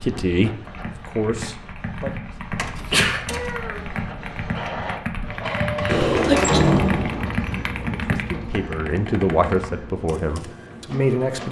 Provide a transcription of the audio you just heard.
Kitty, of course. But... paper into the water set before him. Made an expedition.